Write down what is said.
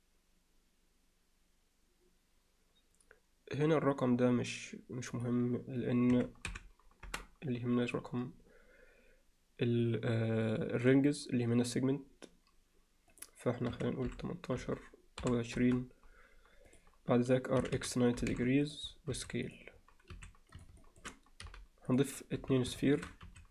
هنا الرقم ده مش مهم، لان اللي يهمنا الرقم الرينجز، اللي يهمنا السيجمنت. فاحنا خلينا نقول 18 او 20. بعد ذلك RX 90 degrees وسكيل. هنضيف 2 سفير